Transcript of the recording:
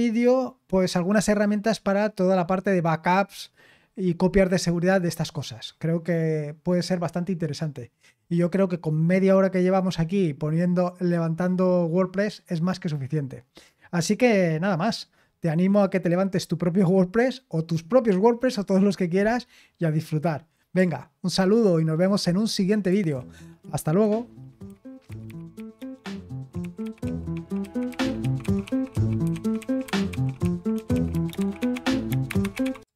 vídeo pues algunas herramientas para toda la parte de backups y copias de seguridad de estas cosas. Creo que puede ser bastante interesante. Y yo creo que con media hora que llevamos aquí levantando WordPress es más que suficiente. Así que nada más. Te animo a que te levantes tu propio WordPress o tus propios WordPress o todos los que quieras y a disfrutar. Venga, un saludo y nos vemos en un siguiente vídeo. Hasta luego.